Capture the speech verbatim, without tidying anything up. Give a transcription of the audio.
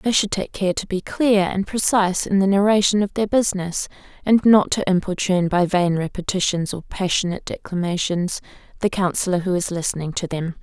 They should take care to be clear and precise in the narration of their business, and not to importune by vain repetitions or passionate declamations the counsellor who is listening to them.